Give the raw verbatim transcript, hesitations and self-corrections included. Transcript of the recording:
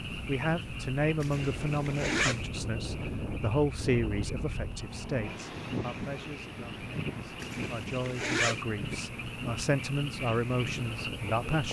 we have, to name among the phenomena of consciousness, the whole series of affective states. Our pleasures and our pains, our joys and our griefs, our sentiments, our emotions and our passions.